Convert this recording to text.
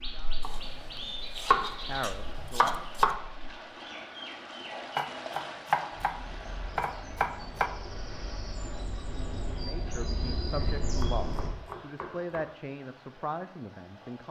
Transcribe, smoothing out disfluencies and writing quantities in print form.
Carrot. Nature became subject to law to display that chain of surprising events and